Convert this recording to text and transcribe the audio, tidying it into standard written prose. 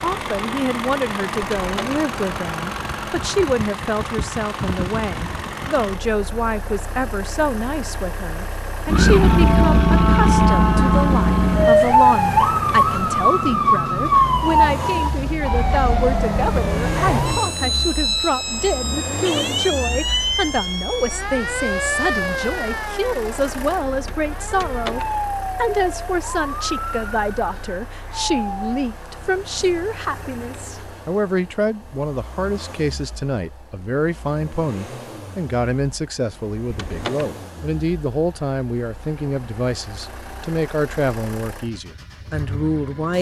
Often he had wanted her to go and live with them, but she would have felt herself in the way, though Joe's wife was ever so nice with her, and she would become accustomed to the life of the laundry. I can tell thee, brother, when I came to hear that thou wert a governor, I thought I should have dropped dead with pure joy. And thou knowest they say sudden joy kills as well as great sorrow. And as for Sanchica, thy daughter, she leaped from sheer happiness. However, he tried one of the hardest cases tonight, a very fine pony, and got him in successfully with a big load. But indeed, the whole time we are thinking of devices to make our traveling work easier. And ruled wise